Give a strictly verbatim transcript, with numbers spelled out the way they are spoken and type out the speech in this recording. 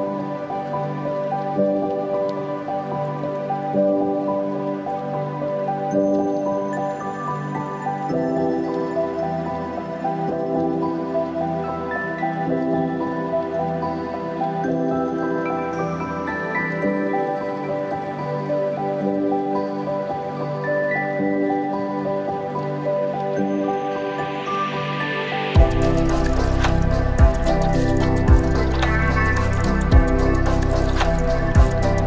(no speech)